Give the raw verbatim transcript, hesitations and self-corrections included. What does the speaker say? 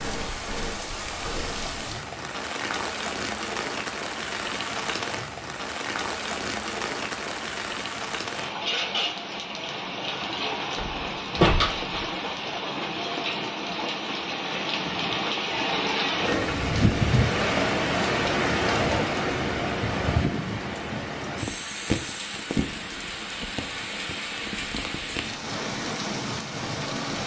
(no speech)